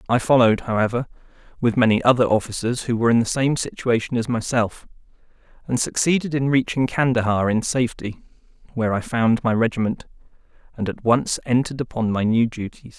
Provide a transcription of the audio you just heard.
I followed, however, with many other officers who were in the same situation as myself, and succeeded in reaching Kandahar in safety, where I found my regiment, and at once entered upon my new duties.